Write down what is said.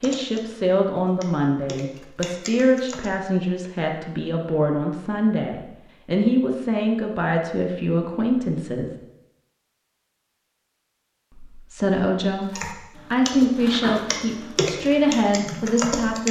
His ship sailed on the Monday, but steerage passengers had to be aboard on Sunday, and he was saying goodbye to a few acquaintances. Said Ojo, I think we shall keep straight ahead, for this path